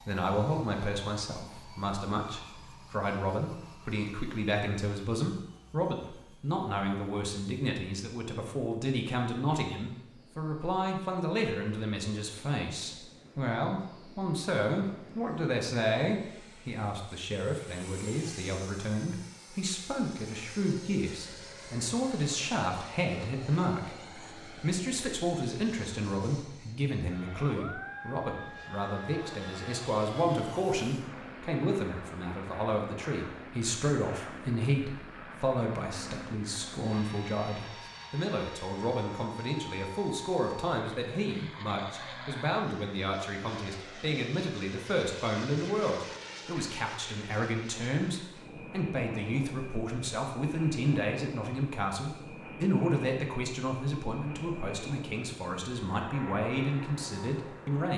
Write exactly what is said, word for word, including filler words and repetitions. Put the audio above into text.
Then I will hold my post myself. Master Much, cried Robin, putting it quickly back into his bosom. Robin, not knowing the worse indignities that were to befall did he come to Nottingham, for reply flung the letter into the messenger's face. Well, and so, what do they say? He asked the sheriff languidly as the other returned. He spoke at a shrewd guess, and saw that his shaft had hit the mark. Mistress Fitzwalter's interest in Robin had given him the clue. Robin, rather vexed at his esquire's want of caution, came with him from out of the hollow of the tree. He strode off in heat, followed by Stuteley's scornful gibe. The miller told Robin confidentially a full score of times that he, Much, was bound to win the archery contest, being admittedly the first bowman in the world. It was couched in arrogant terms, and bade the youth report himself within ten days at Nottingham Castle, in order that the question of his appointment to a post in the King's Foresters might be weighed and considered in rain.